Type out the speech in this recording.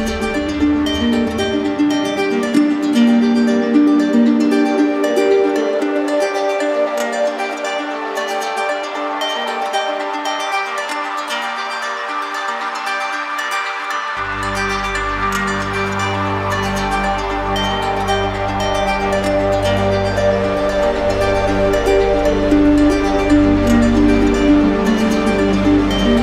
(no speech)